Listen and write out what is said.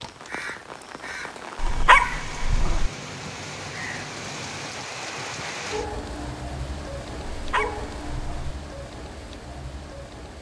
(no speech)